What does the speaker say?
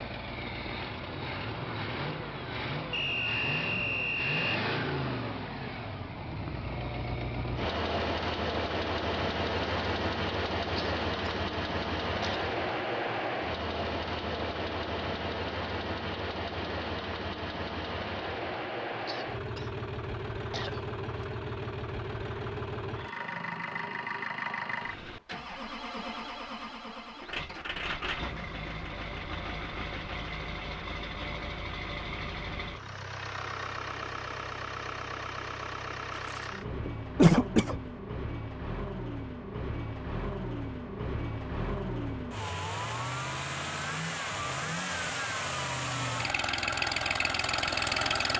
(no speech)